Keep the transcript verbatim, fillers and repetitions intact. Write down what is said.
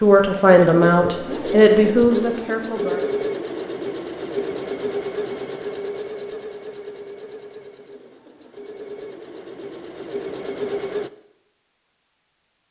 who are to find them out, and it behooves a careful driver.